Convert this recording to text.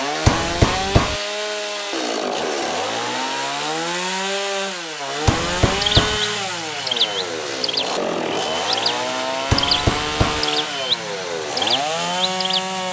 (no speech)